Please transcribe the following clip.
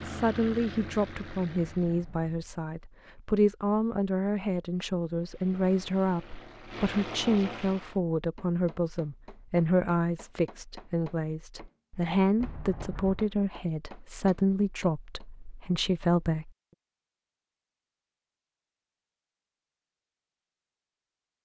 Suddenly he dropped upon his knees by her side, put his arm under her head and shoulders, and raised her up, but her chin fell forward upon her bosom, and her eyes fixed and glazed. The hand that supported her head suddenly dropped, and she fell back.